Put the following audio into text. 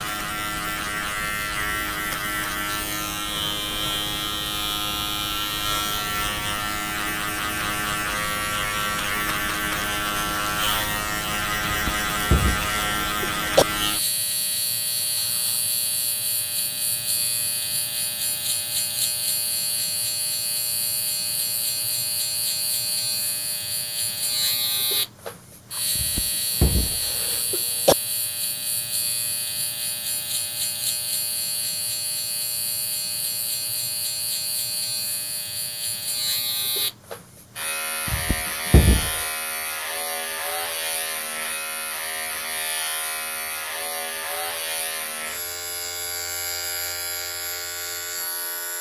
(no speech)